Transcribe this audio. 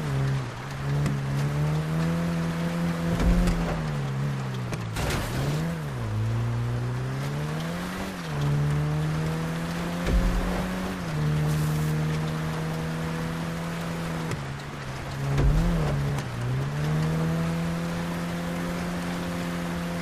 (no speech)